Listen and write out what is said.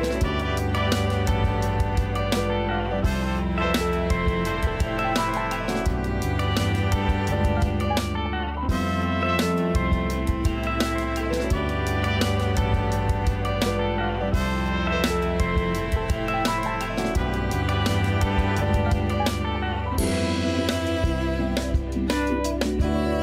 (no speech)